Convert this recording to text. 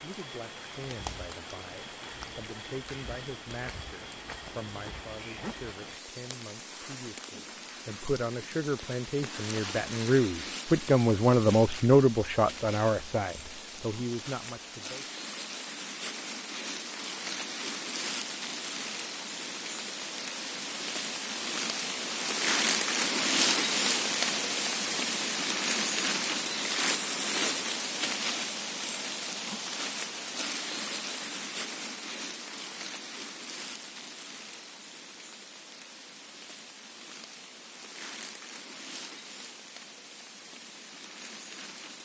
Little black Sam, by the by, had been taken by his master from my father's service 10 months previously and put on a sugar plantation near Baton Rouge. Whitcomb was one of the most notable shots on our side, though he was not much to boast.